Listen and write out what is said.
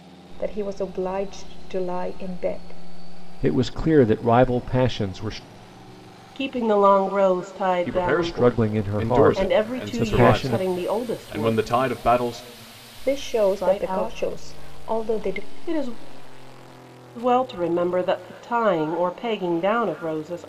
that he was obliged to lie in bed. It was clear that rival passions were keeping the long rows tied down, struggling in her heart, and every 2 years cutting the oldest one. And when the tide of battles... This shows that the Gauchos, although they do... It is well to remember that the tying or pegging down of roses